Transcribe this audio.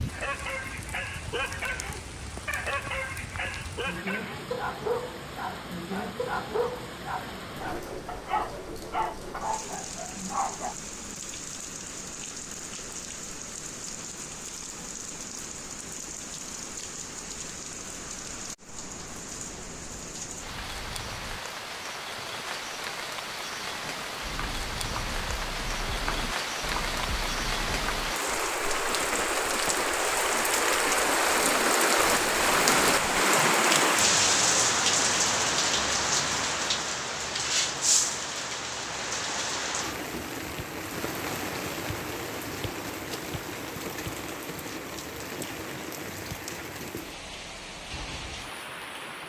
(no speech)